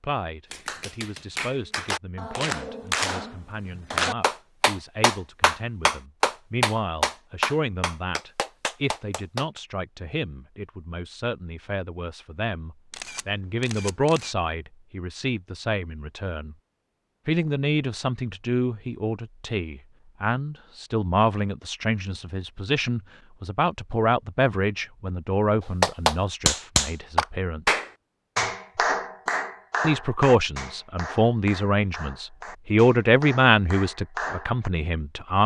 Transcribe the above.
replied that he was disposed to give them employment until his companion came up, who was able to contend with them, meanwhile assuring them that, if they did not strike to him, it would most certainly fare the worse for them. Then, giving them a broadside, he received the same in return. Feeling the need of something to do, he ordered tea, and, still marvelling at the strangeness of his position, was about to pour out the beverage when the door opened and Nozdrev made his appearance. These precautions and formed these arrangements, he ordered every man who was to accompany him to